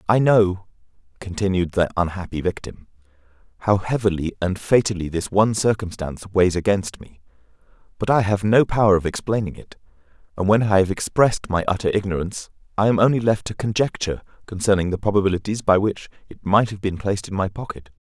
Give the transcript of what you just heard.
I know, continued the unhappy victim, how heavily and fatally this one circumstance weighs against me, but I have no power of explaining it, and when I have expressed my utter ignorance, I am only left to conjecture concerning the probabilities by which it might have been placed in my pocket.